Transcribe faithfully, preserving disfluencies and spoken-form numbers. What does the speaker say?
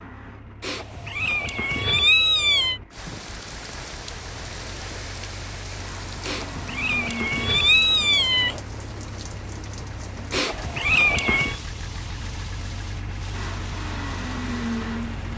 (no speech)